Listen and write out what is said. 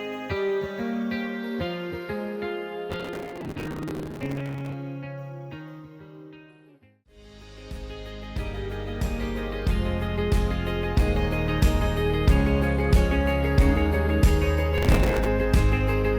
(no speech)